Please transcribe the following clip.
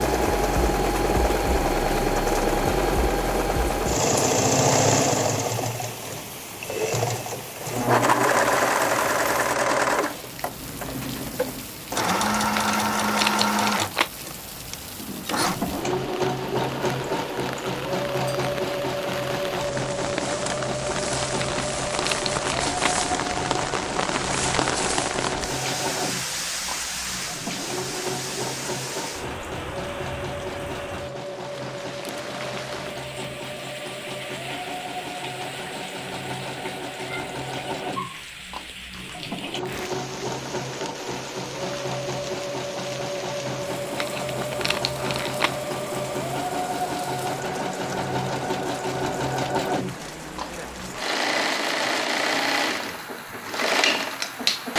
(no speech)